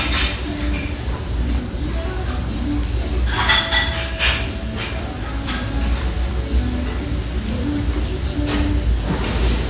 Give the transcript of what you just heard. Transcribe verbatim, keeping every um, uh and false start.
(no speech)